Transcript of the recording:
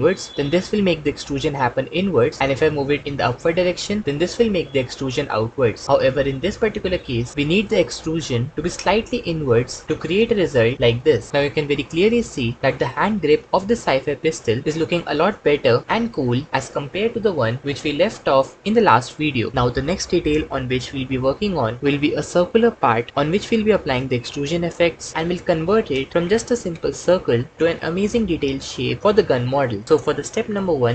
inwards, then this will make the extrusion happen inwards, and if I move it in the upward direction, then this will make the extrusion outwards. However, in this particular case, we need the extrusion to be slightly inwards to create a result like this. Now you can very clearly see that the hand grip of the Sci-Fi pistol is looking a lot better and cool as compared to the one which we left off in the last video. Now the next detail on which we'll be working on will be a circular part on which we'll be applying the extrusion effects, and we'll convert it from just a simple circle to an amazing detailed shape for the gun model. So for the step number 1,